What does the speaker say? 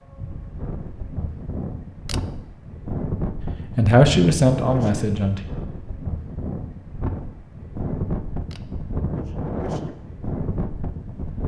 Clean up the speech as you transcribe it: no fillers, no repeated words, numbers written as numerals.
And how should we send our message on Teams?